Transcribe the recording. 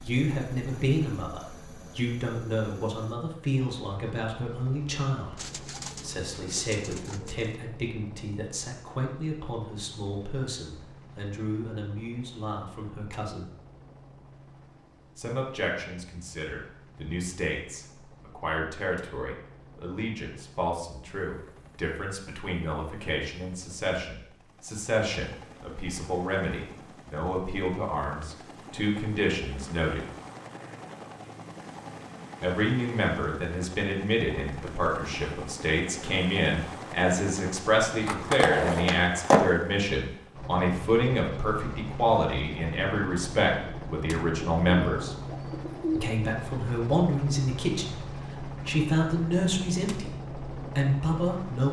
You have never been a mother. You don't know what a mother feels like about her only child, Cecily said with an attempt at dignity that sat quaintly upon her small person, and drew an amused laugh from her cousin. Some objections considered: the new states, acquired territory, allegiance false and true, difference between nullification and secession, secession, a peaceable remedy, no appeal to arms, 2 conditions noted. Every new member that has been admitted into the partnership of states came in, as is expressly declared in the acts of their admission, on a footing of perfect equality in every respect with the original members. Came back from her wanderings in the kitchen. She found the nurseries empty, and Bubba no